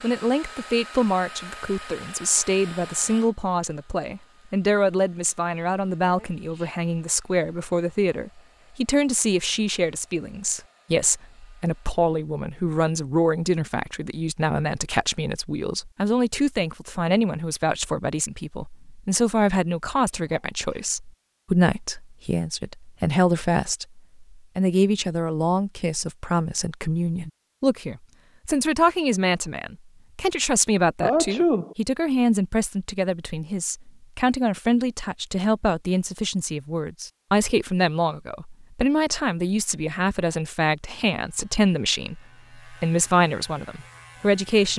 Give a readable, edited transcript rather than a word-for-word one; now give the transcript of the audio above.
When at length the fateful march of the Couthrons was stayed by the single pause in the play, and Derod led Miss Viner out on the balcony overhanging the square before the theatre, he turned to see if she shared his feelings. Yes, an appalling woman who runs a roaring dinner factory that used now and then to catch me in its wheels. I was only too thankful to find anyone who was vouched for by decent people, and so far I've had no cause to regret my choice. Good night, he answered, and held her fast, and they gave each other a long kiss of promise and communion. Look here, since we're talking as man to man, can't you trust me about that too? True. He took her hands and pressed them together between his, counting on a friendly touch to help out the insufficiency of words. I escaped from them long ago, but in my time there used to be 6 fagged hands to tend the machine, and Miss Viner was one of them. Her education